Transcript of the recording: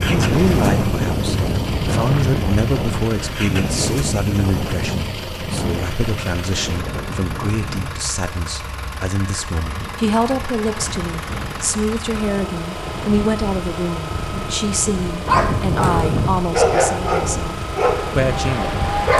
His new life, perhaps, Franz had never before experienced so sudden an impression, so rapid a transition from gaiety to sadness as in this moment. He held up her lips to me, smoothed her hair again, and we went out of the room, she singing, and I almost beside myself. Where, Jamie?